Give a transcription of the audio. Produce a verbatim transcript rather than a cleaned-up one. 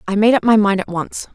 I made up my mind at once.